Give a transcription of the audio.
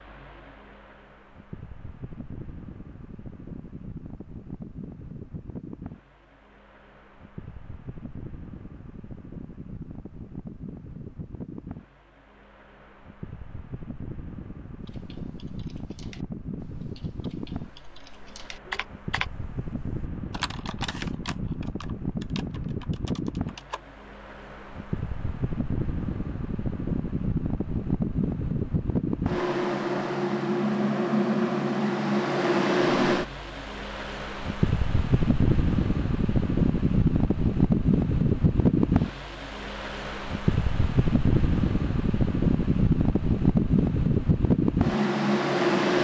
(no speech)